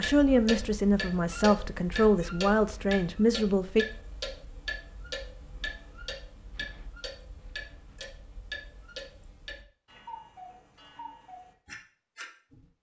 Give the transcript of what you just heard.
Surely I'm mistress enough of myself to control this wild, strange, miserable